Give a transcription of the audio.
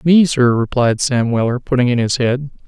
"Me, sir," replied Sam Weller, putting in his head.